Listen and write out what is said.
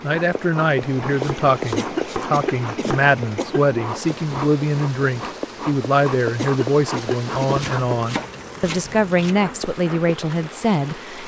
Night after night he would hear them talking, maddened, sweating, seeking oblivion in drink. He would lie there and hear the voices going on and on. Of discovering next what Lady Rachel had said,